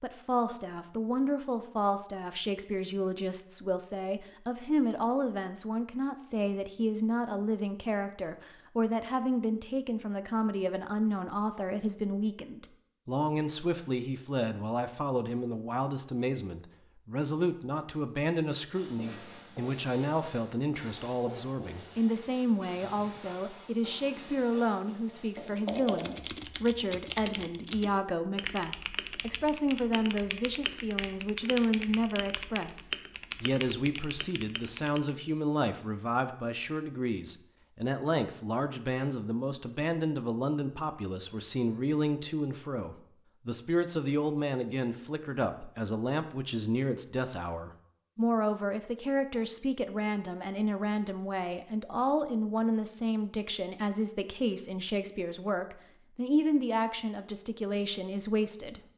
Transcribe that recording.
But Falstaff, the wonderful Falstaff, Shakespeare's eulogists will say, of him at all events one cannot say that he is not a living character, or that having been taken from the comedy of an unknown author it has been weakened. Long and swiftly he fled, while I followed him in the wildest amazement, resolute not to abandon a scrutiny in which I now felt an interest all-absorbing. In the same way, also, it is Shakespeare alone who speaks for his villains, Richard, Edmund, Iago, Macbeth, expressing for them those vicious feelings which villains never express. Yet as we proceeded, the sounds of human life revived by sure degrees, and at length large bands of the most abandoned of a London populace were seen reeling to and fro. The spirits of the old man again flickered up, as a lamp which is near its death hour. Moreover, if the characters speak at random and in a random way, and all in one and the same diction, as is the case in Shakespeare's work, then even the action of gesticulation is wasted.